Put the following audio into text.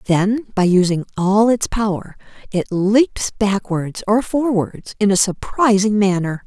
Then, by using all its power, it leaps backwards or forwards in a surprising manner.